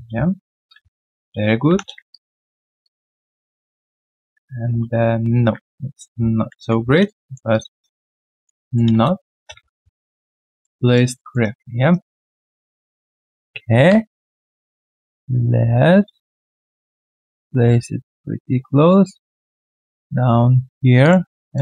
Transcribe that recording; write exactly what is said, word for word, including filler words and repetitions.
Yeah, very good. And uh, no, it's not so great, but not placed correctly. Yeah. Okay. Let's place it pretty close down here.